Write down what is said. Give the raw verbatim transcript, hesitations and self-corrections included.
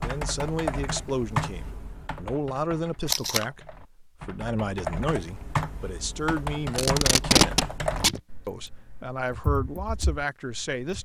Then suddenly the explosion came. No louder than a pistol crack, for dynamite isn't noisy, but it stirred me more than a cannon. And I've heard lots of actors say this